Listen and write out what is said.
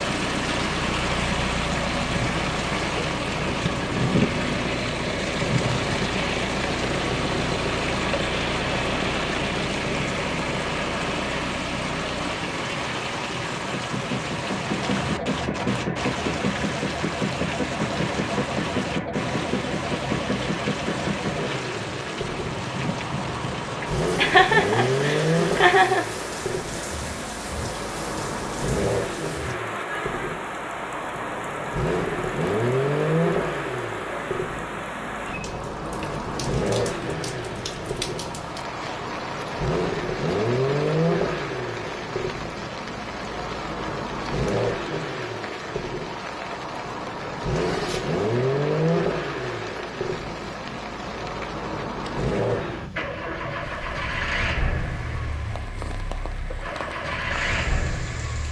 (no speech)